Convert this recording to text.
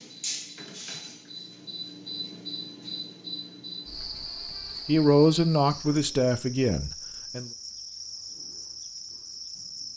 He arose and knocked with his staff again, and